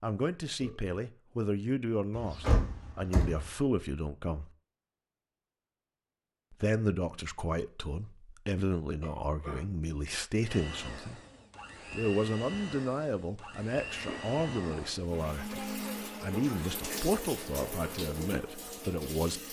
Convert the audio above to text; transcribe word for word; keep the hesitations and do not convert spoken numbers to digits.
I'm going to see Paley, whether you do or not, and you'll be a fool if you don't come." Then the doctor's quiet tone, evidently not arguing, merely stating something. There was an undeniable and extraordinary similarity, and even Mister Portlethorpe had to admit that it was